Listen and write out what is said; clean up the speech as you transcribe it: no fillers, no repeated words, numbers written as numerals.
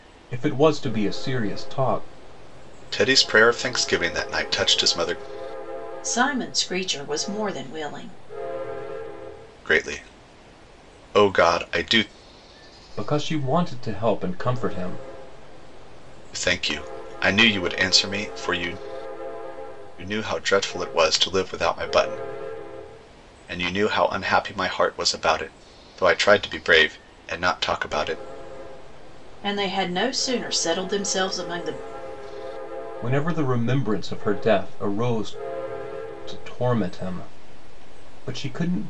if it was to be a serious talk. Teddy's prayer of thanksgiving that night touched his mother. Simon Screecher was more than willing. Greatly. Oh God, I do. Because she wanted to help and comfort him. Thank you. I knew you would answer me, for you knew how dreadful it was to live without my button. And you knew how unhappy my heart was about it, though I tried to be brave and not talk about it. And they had no sooner settled themselves among the... Whenever the remembrance of her death arose to torment him, but she couldn't